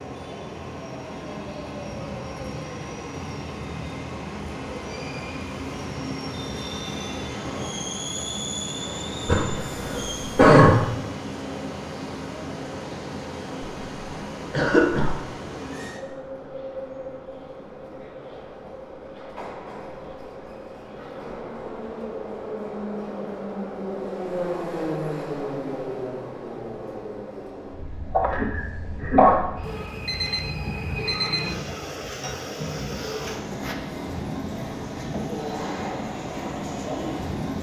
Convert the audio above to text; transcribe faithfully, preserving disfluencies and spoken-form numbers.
(no speech)